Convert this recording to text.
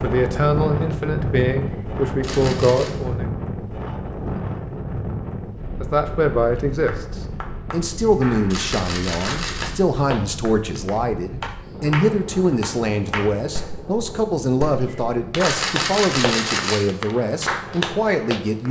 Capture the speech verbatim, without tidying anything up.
for the eternal and infinite being which we call God or nature, as that whereby it exists. And still the moon is shining on, still Hymen's torch is lighted, and hitherto in this land of the West, most couples in love have thought it best to follow the ancient way of the rest and quietly get